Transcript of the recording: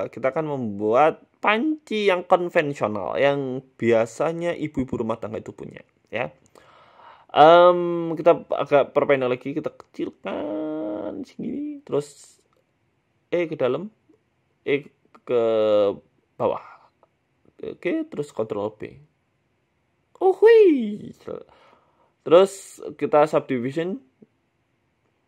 kita akan membuat panci yang konvensional yang biasanya ibu-ibu rumah tangga itu punya, ya. Kita agak perpendek lagi, kita kecilkan segini, terus ke dalam, ke bawah. Oke, terus Ctrl B. Terus kita subdivision.